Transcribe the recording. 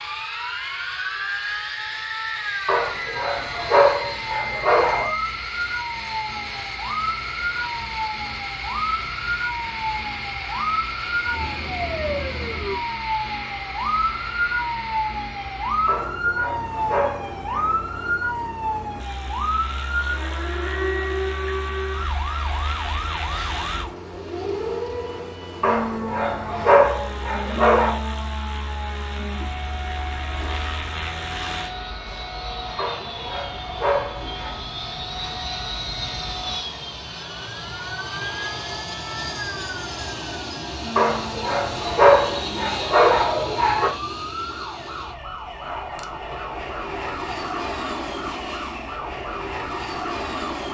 (no speech)